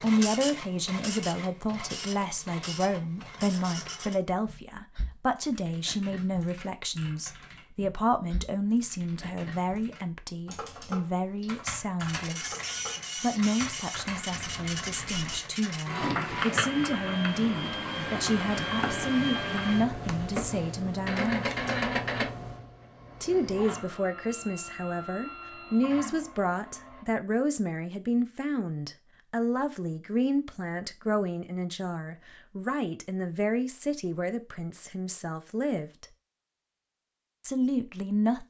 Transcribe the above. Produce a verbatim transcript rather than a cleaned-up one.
On the other occasion Isabel had thought it less like Rome than like Philadelphia, but today she made no reflections. The apartment only seemed to her very empty and very soundless, but no such necessity was distinct to her. It seemed to her, indeed, that she had absolutely nothing to say to Madame Rod. Two days before Christmas, however, news was brought that rosemary had been found, a lovely green plant growing in a jar, right in the very city where the prince himself lived. Absolutely nothing